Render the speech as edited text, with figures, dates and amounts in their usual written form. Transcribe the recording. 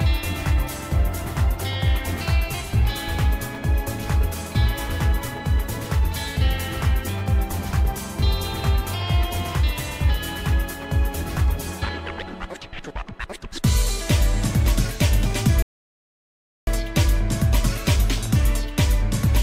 (no speech)